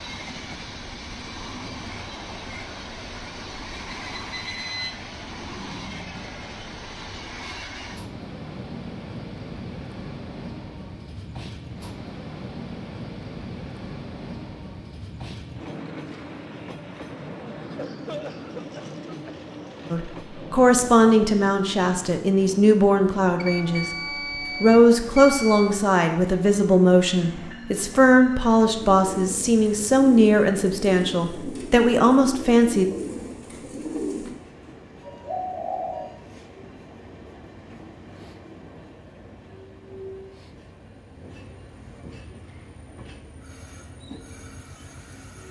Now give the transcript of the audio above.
Corresponding to Mount Shasta in these newborn cloud ranges, rose close alongside with a visible motion, its firm, polished bosses seeming so near and substantial that we almost fancied